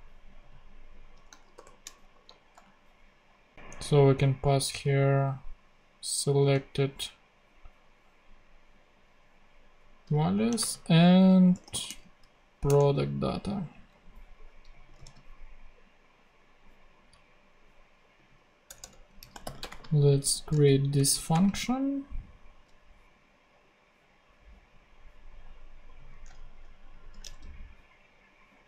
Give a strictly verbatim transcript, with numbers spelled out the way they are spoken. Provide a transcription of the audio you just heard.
So we can pass here selected values and product data. Let's create this function.